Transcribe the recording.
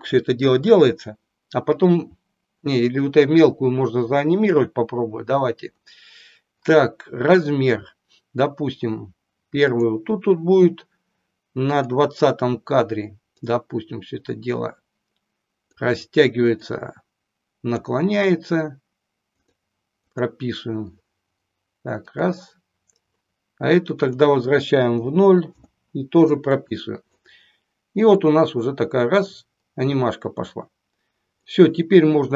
все это дело делается. А потом, или вот эту мелкую можно заанимировать, попробовать. Давайте. Так, размер. Допустим, первый вот тут будет на 20-м кадре. Допустим, все это дело растягивается, наклоняется. Прописываем. Так, раз. А эту тогда возвращаем в 0 и тоже прописываем. И вот у нас уже такая раз анимашка пошла. Все, теперь можно